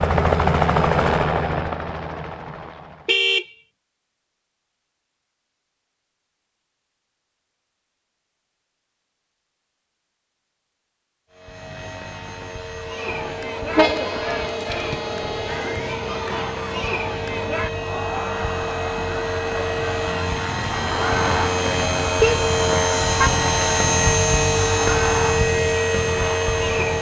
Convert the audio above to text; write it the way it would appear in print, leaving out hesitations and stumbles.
(no speech)